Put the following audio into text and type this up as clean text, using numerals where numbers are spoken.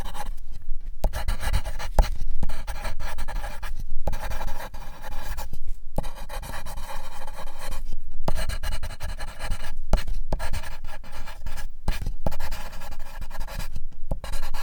(no speech)